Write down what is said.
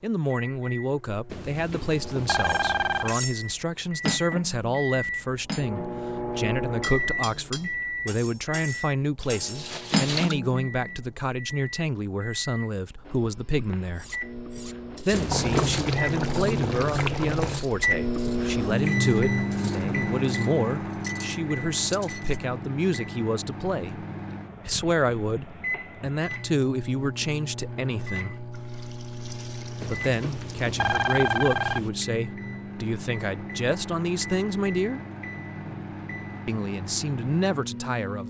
In the morning, when he woke up, they had the place to themselves, for on his instructions the servants had all left first thing, Janet and the cook to Oxford, where they would try and find new places, and Nanny going back to the cottage near Tangley where her son lived, who was the pigman there. Then it seemed she would have him play to her on the pianoforte. She led him to it, nay, what is more, she would herself pick out the music he was to play. I swear I would, and that too if you were changed to anything. But then, catching her grave look, he would say, "Do you think I'd jest on these things, my dear?" And seemed never to tire of